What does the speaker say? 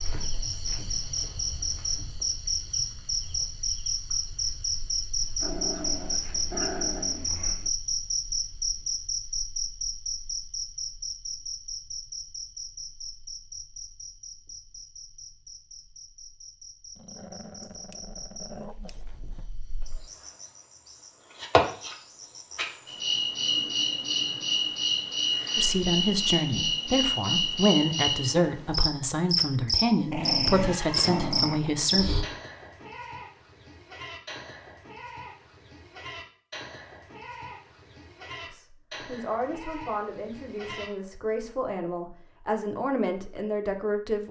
Proceed on his journey. Therefore, when, at dessert, upon a sign from D'Artagnan, Porthos had sent away his servant, whose artists were fond of introducing this graceful animal as an ornament in their decorative